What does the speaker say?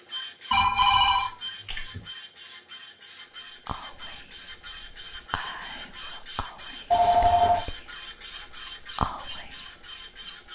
Always, I will always be with you. Always,